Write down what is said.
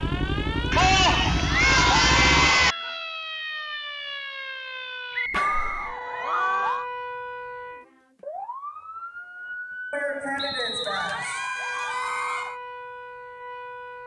Candidates match.